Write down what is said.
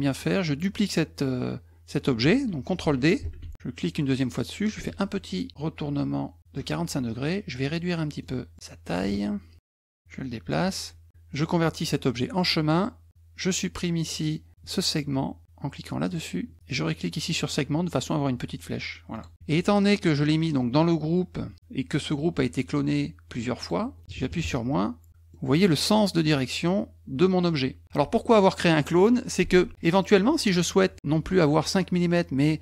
bien faire, je duplique cet objet, donc CTRL D, je clique une deuxième fois dessus, je fais un petit retournement de 45 degrés, je vais réduire un petit peu sa taille, je le déplace, je convertis cet objet en chemin, je supprime ici ce segment en cliquant là-dessus, et je reclique ici sur segment de façon à avoir une petite flèche. Voilà. Et étant donné que je l'ai mis donc dans le groupe, et que ce groupe a été cloné plusieurs fois, si j'appuie sur moins, vous voyez le sens de direction de mon objet. Alors pourquoi avoir créé un clone? C'est que, éventuellement, si je souhaite non plus avoir 5 mm, mais